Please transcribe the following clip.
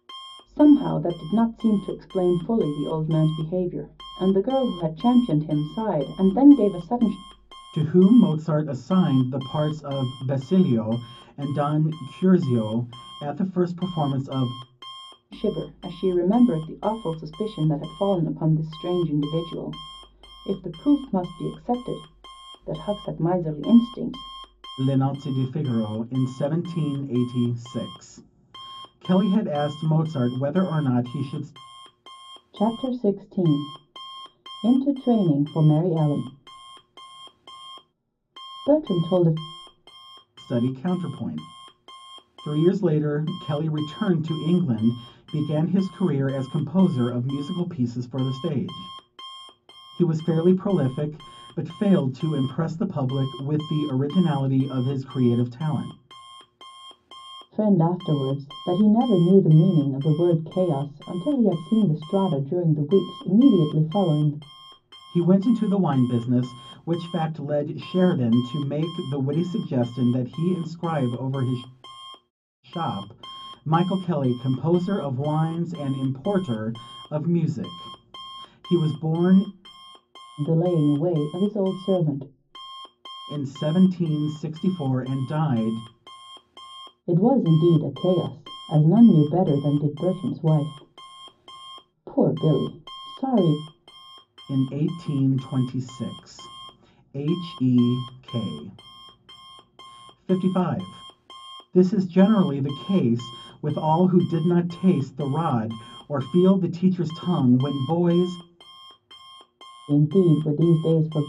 Somehow that did not seem to explain fully the old man's behavior, and the girl who had championed him sighed and then gave a sudden to whom Mozart assigned the parts of Basilio and Don Curzio at the first performance of shiver as she remembered the awful suspicion that had fallen upon this strange individual. If the proof must be accepted that Hucks had miserly instincts. Le Nozze di Figaro in 1786. Kelly had asked Mozart whether or not he should. Chapter 16. Into Training for Mary Ellen. Bertram told of study counterpoint. 3 years later, Kelly returned to England, began his career as composer of musical pieces for the stage. He was fairly prolific, but failed to impress the public with the originality of his creative talent. Friend afterwards that he never knew the meaning of the word chaos until he had seen the Strata during the weeks immediately following. He went into the wine business, which fact led Sheridan to make the witty suggestion that he inscribe over his shop, Michael Kelly, composer of wines and importer of music. He was born the laying away of his old servant in 1764 and died. It was indeed a chaos, as none knew better than did Bertram's wife. Poor Billy, sorry. In 1826. H.E.K. 55. This is generally the case with all who did not taste the rod or feel the teacher's tongue when boys. Indeed, were these days for